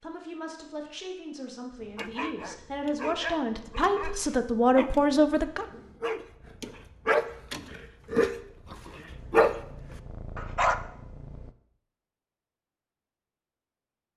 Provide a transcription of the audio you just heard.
Some of you must have left shavings or something in the eaves, and it has washed down into the pipe so that the water pours over the cup.